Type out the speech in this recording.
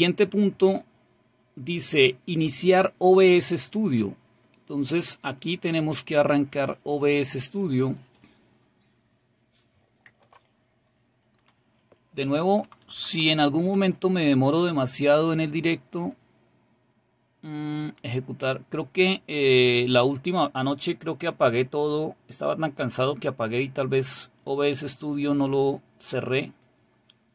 Siguiente punto dice iniciar OBS Studio. Entonces aquí tenemos que arrancar OBS Studio. De nuevo, si en algún momento me demoro demasiado en el directo, ejecutar, creo que la última anoche creo que apagué todo, estaba tan cansado que apagué y tal vez OBS Studio no lo cerré.